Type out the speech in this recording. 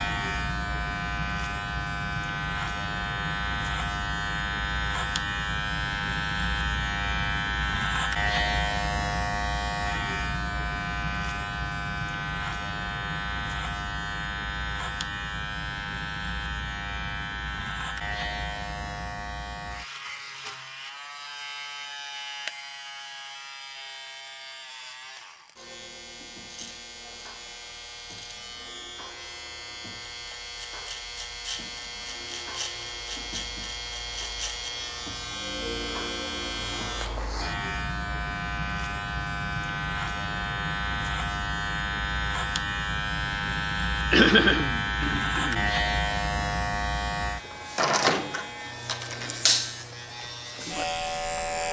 (no speech)